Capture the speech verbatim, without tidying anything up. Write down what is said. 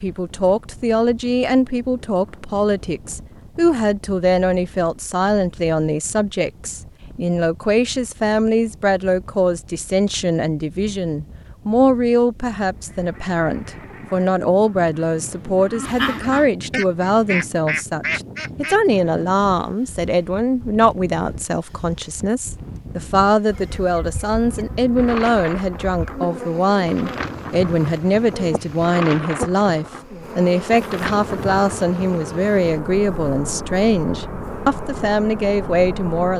People talked theology and people talked politics, who had till then only felt silently on these subjects. In loquacious families, Bradlaugh caused dissension and division, more real perhaps than apparent, for not all Bradlaugh's supporters had the courage to avow themselves such. "It's only an alarm," said Edwin, not without self-consciousness. The father, the two elder sons, and Edwin alone had drunk of the wine. Edwin had never tasted wine in his life, and the effect of half a glass on him was very agreeable and strange. Half the family gave way to more